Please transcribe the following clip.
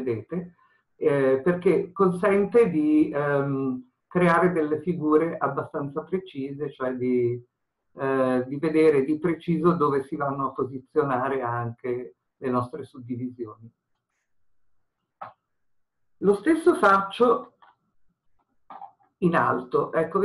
vedete, perché consente di creare delle figure abbastanza precise, cioè di vedere di preciso dove si vanno a posizionare anche le nostre suddivisioni. Lo stesso faccio in alto. Ecco,